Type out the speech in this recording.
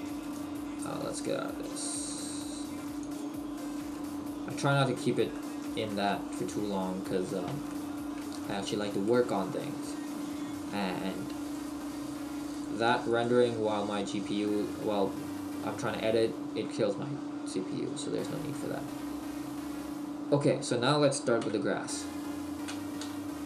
Let's get out of this. I try not to keep it in that for too long because I actually like to work on things, and that rendering while my GPU, while I'm trying to edit, it kills my CPU, so there's no need for that. Okay, so now let's start with the grass.